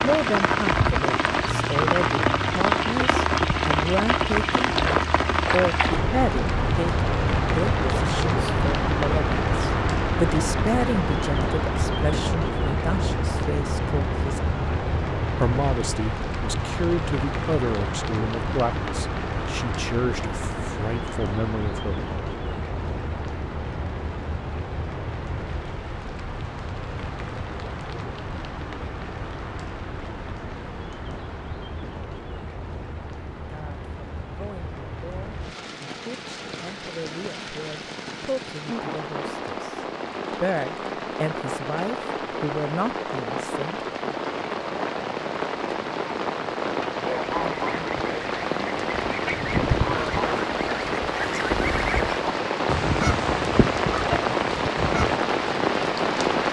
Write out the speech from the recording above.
More than confident, stay ready, partners, and you are taking or preparing their positions for development. The despairing, dejected expression of Natasha's face caught his eye. Her modesty was carried to the other extreme of blackness. She cherished a frightful memory of her. Berg and his wife, who were not dancing,